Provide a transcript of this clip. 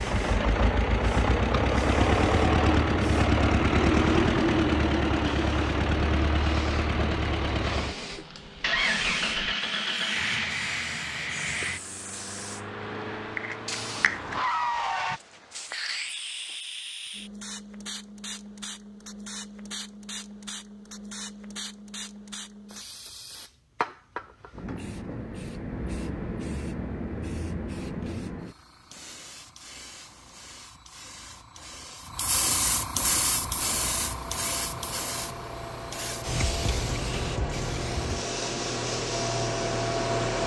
(no speech)